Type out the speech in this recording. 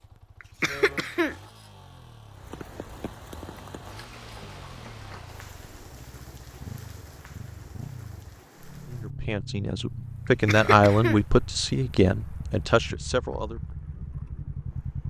You're panting as we're picking that island we put to sea again and touched at several other